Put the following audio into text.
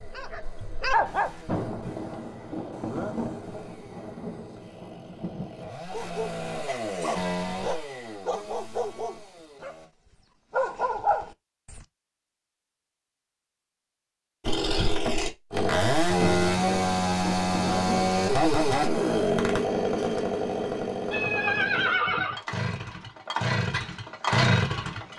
(no speech)